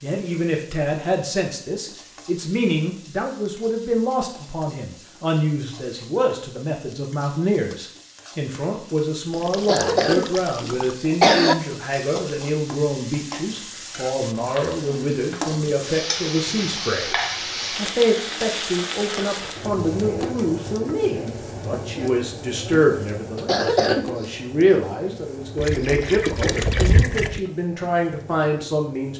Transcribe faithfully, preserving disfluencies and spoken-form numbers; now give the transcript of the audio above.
Yet, even if Tad had sensed this, its meaning doubtless would have been lost upon him, unused as he was to the methods of mountaineers. In front was a small lawn, girt round with a thin fringe of haggard and ill-grown beeches, all gnarled and withered from the effects of the sea spray. But they expect to open up upon the new cruise for me. But she was disturbed, nevertheless, because she realized that it was going to make difficult to prove that she'd been trying to find some means